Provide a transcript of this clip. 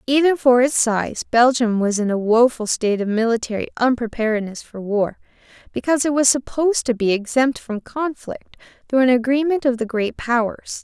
Even for its size, Belgium was in a woeful state of military unpreparedness for war, because it was supposed to be exempt from conflict through an agreement of the great powers.